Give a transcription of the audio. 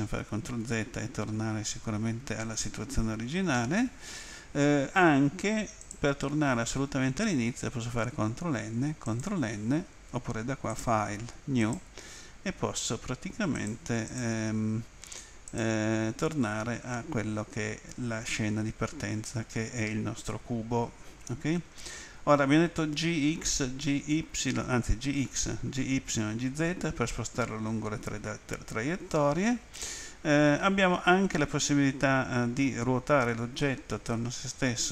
fare CTRL Z e tornare sicuramente alla situazione originale. Anche per tornare assolutamente all'inizio posso fare CTRL N, oppure da qua File, New, e posso praticamente tornare a quello che è la scena di partenza, che è il nostro cubo. Ok? Ora abbiamo detto GX, GY, anzi GX, GY e GZ per spostarlo lungo le tre traiettorie. Abbiamo anche la possibilità di ruotare l'oggetto attorno a se stesso